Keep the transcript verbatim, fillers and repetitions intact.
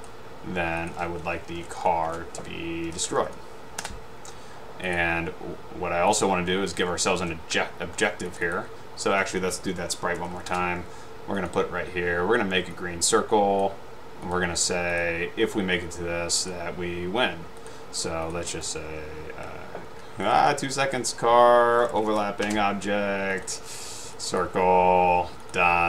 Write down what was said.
then I would like the car to be destroyed. And what I also want to do is give ourselves an object objective here. So actually, let's do that sprite one more time. We're going to put right here, we're going to make a green circle, and we're going to say, if we make it to this, that we win. So let's just say, uh, ah, two seconds, car, overlapping object, circle, done.